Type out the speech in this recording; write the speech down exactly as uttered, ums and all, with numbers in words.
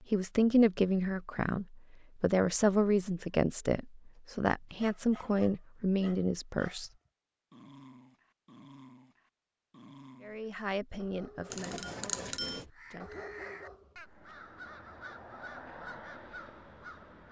He was thinking of giving her a crown, but there were several reasons against it, so that handsome coin remained in his purse. Very high opinion of men. Gentle.